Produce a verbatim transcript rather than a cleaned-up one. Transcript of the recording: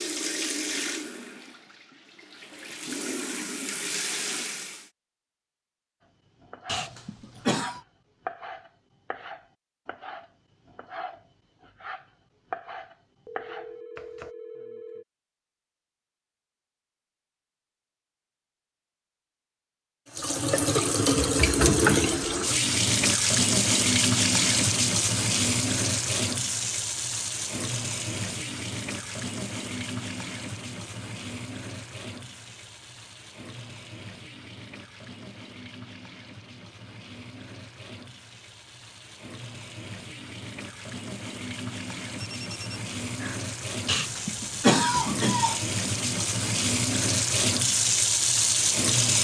(no speech)